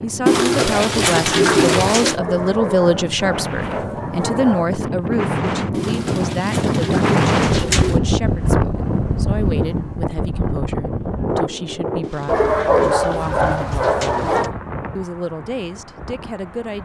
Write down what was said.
He saw through the powerful glasses the walls of the little village of Sharpsburg, and to the north a roof which he believed was that of the Duncan church of which Shepherd spoke. So I waited, with heavy composure, till she should be brought, as so often had brought forward. He was a little dazed. Dick had a good idea